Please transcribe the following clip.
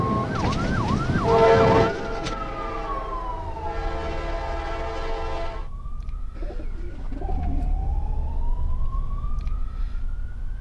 (no speech)